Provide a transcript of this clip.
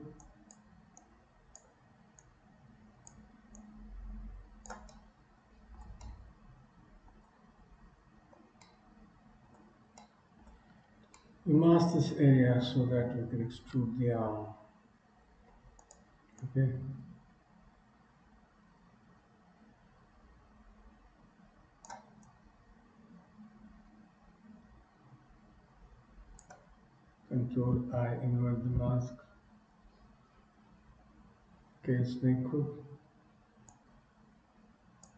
We mask this area so that we can extrude the arm. Okay. Control I, invert the mask. Okay, snake hook.